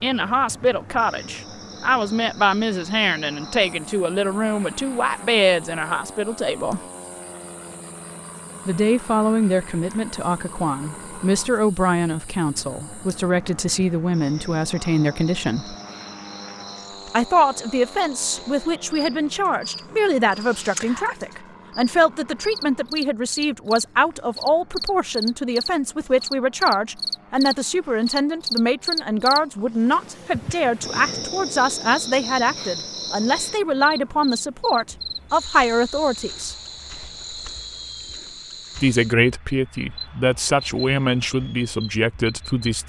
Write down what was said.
In the hospital cottage, I was met by Mrs. Harrington and taken to a little room with 2 white beds and a hospital table. The day following their commitment to Occoquan, Mr. O'Brien of Council was directed to see the women to ascertain their condition. I thought of the offense with which we had been charged, merely that of obstructing traffic, and felt that the treatment that we had received was out of all proportion to the offense with which we were charged, and that the superintendent, the matron, and guards would not have dared to act towards us as they had acted, unless they relied upon the support of higher authorities. It is a great pity that such women should be subjected to this